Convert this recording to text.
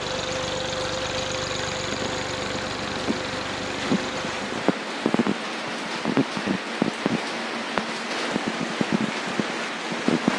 (no speech)